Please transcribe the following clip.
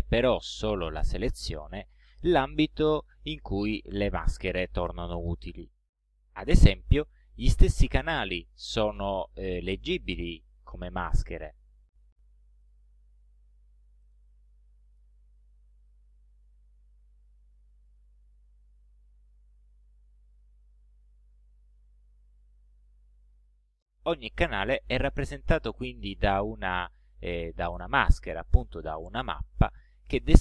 però solo la selezione l'ambito in cui le maschere tornano utili. Ad esempio, gli stessi canali sono leggibili come maschere. Ogni canale è rappresentato quindi da una maschera, appunto da una mappa, che